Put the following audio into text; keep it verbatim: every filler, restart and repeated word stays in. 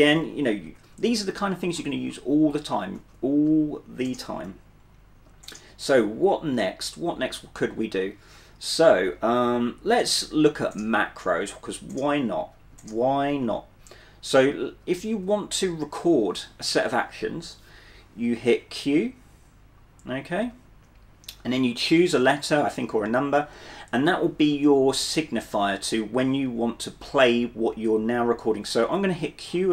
Again, you know, these are the kind of things you're going to use all the time, all the time. So what next? What next could we do? So um, let's look at macros, because why not? Why not? So if you want to record a set of actions, you hit Q, okay, and then you choose a letter, I think, or a number, and that will be your signifier to when you want to play what you're now recording. So I'm going to hit Q